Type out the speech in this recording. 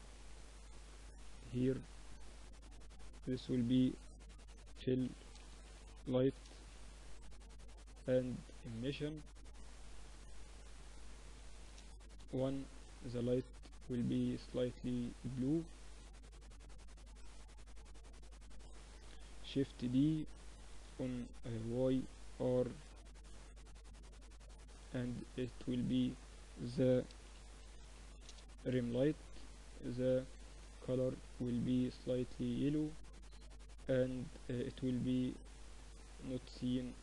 here this will be fill light and emission. One, the light will be slightly blue. Shift D on Y R and it will be the rim light. The color will be slightly yellow and it will be not seen